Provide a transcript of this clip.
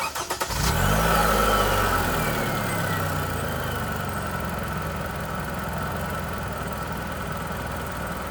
(no speech)